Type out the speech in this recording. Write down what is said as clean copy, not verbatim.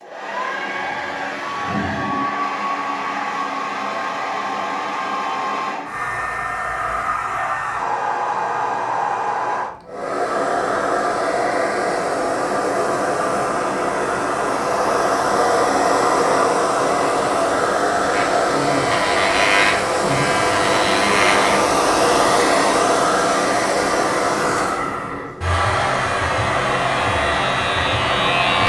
(no speech)